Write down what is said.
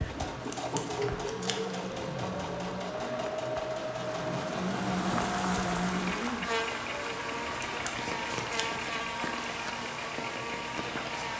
(no speech)